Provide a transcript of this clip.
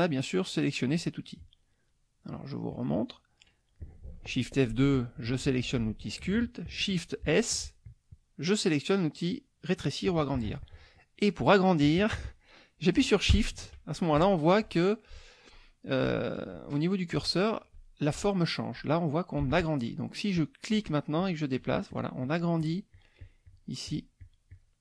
a bien sûr sélectionné cet outil. Alors je vous remontre. Shift F2, je sélectionne l'outil sculpte. Shift S, je sélectionne l'outil rétrécir ou agrandir. Et pour agrandir, j'appuie sur Shift. À ce moment-là, on voit que au niveau du curseur, la forme change. Là, on voit qu'on agrandit. Donc si je clique maintenant et que je déplace, voilà, on agrandit ici